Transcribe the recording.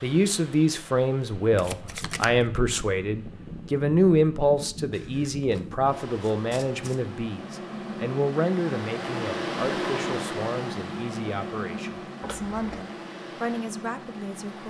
The use of these frames will, I am persuaded, give a new impulse to the easy and profitable management of bees, and will render the making of artificial swarms an easy operation. In London, running as rapidly as your